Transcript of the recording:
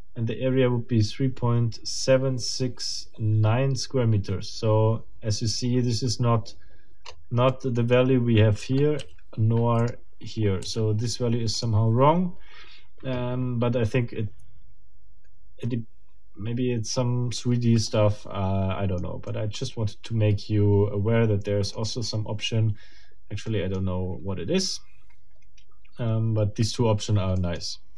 and the area would be 3.769 square meters. So as you see, this is not the value we have here nor here, so this value is somehow wrong, but I think maybe it's some 3D stuff, I don't know, but I just wanted to make you aware that there's also some option. Actually, I don't know what it is, but these two options are nice.